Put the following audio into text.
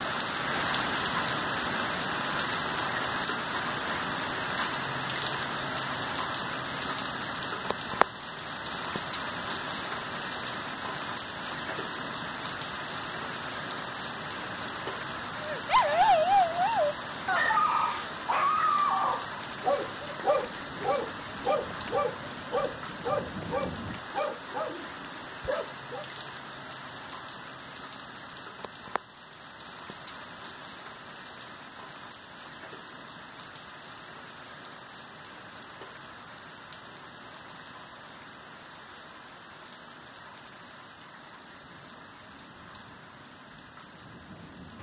(no speech)